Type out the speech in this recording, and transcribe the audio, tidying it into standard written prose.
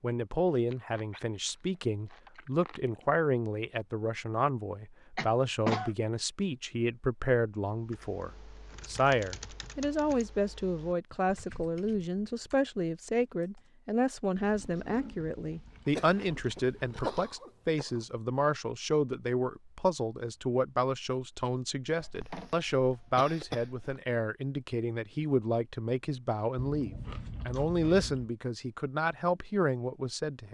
When Napoleon, having finished speaking, looked inquiringly at the Russian envoy, Balashëv began a speech he had prepared long before. "Sire, it is always best to avoid classical allusions, especially if sacred, unless one has them accurately." The uninterested and perplexed faces of the marshals showed that they were puzzled as to what Balashëv's tone suggested. Balashëv bowed his head with an air indicating that he would like to make his bow and leave, and only listened because he could not help hearing what was said to him.